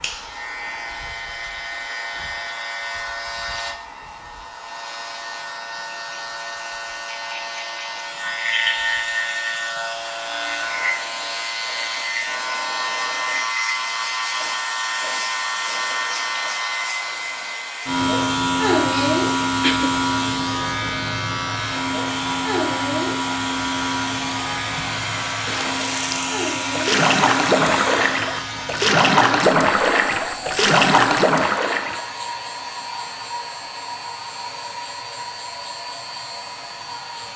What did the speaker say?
(no speech)